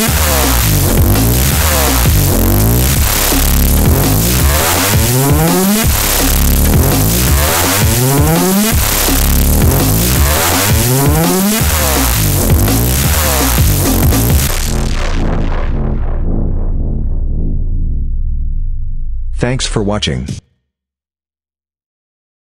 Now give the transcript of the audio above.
Thanks for watching.